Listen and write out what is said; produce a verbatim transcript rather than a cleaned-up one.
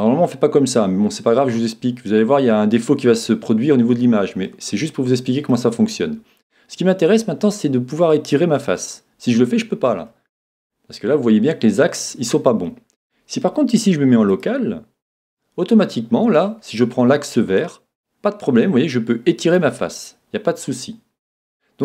Normalement on fait pas comme ça, mais bon c'est pas grave, je vous explique. Vous allez voir, il y a un défaut qui va se produire au niveau de l'image, mais c'est juste pour vous expliquer comment ça fonctionne. Ce qui m'intéresse maintenant, c'est de pouvoir étirer ma face. Si je le fais, je peux pas là. Parce que là, vous voyez bien que les axes, ils sont pas bons. Si par contre ici je me mets en local, automatiquement là, si je prends l'axe vert, pas de problème, vous voyez, je peux étirer ma face. Il n'y a pas de souci.